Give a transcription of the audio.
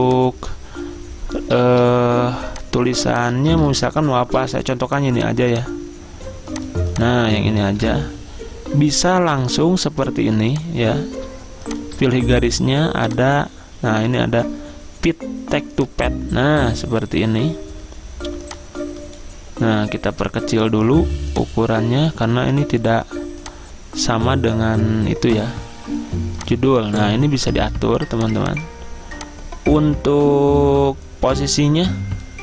tulisannya misalkan mau apa, saya contohkan ini aja ya. Nah, yang ini aja. Bisa langsung seperti ini ya. Pilih garisnya ada. Nah, ini ada fit text to pad. Nah, seperti ini. Nah, kita perkecil dulu ukurannya karena ini tidak sama dengan itu ya. Judul. Nah, ini bisa diatur, teman-teman. Untuk posisinya